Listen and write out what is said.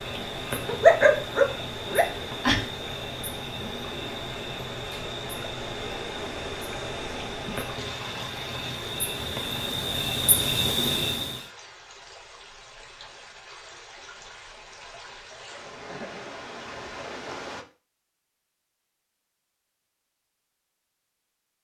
(no speech)